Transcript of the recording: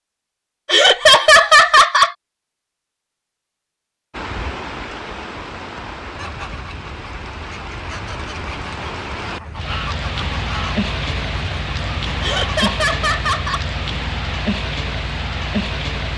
(no speech)